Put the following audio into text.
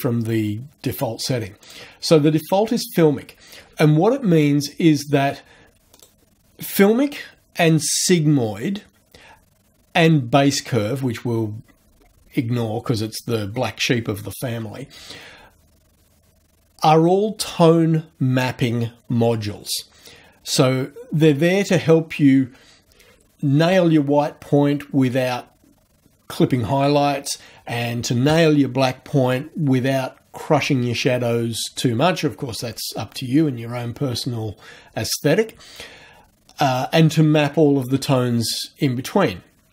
from the default setting. So the default is Filmic. And what it means is that Filmic and Sigmoid and Base Curve, which we'll ignore because it's the black sheep of the family, are all tone mapping modules. So they're there to help you nail your white point without clipping highlights and to nail your black point without crushing your shadows too much. Of course, that's up to you and your own personal aesthetic, and to map all of the tones in between.